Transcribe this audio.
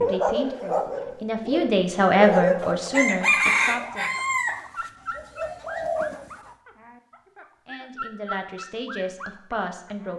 they feed her. In a few days, however, or sooner, it softens. And in the latter stages of pus and broken